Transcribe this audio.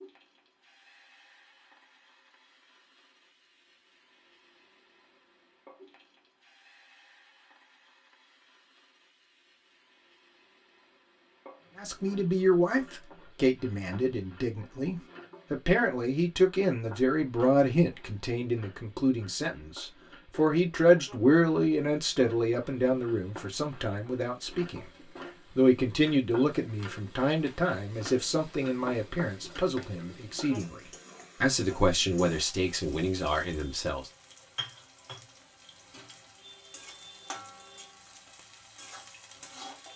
Ask me to be your wife? Kate demanded indignantly. Apparently he took in the very broad hint contained in the concluding sentence, for he trudged wearily and unsteadily up and down the room for some time without speaking, though he continued to look at me from time to time as if something in my appearance puzzled him exceedingly. As to the question whether stakes and winnings are in themselves